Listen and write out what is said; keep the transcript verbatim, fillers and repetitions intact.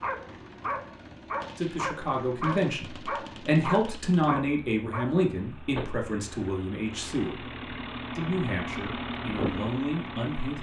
at the Chicago Convention and helped to nominate Abraham Lincoln in preference to William H. Seward. To New Hampshire in a lonely, unpainted